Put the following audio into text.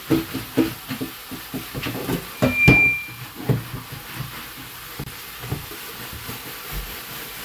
(no speech)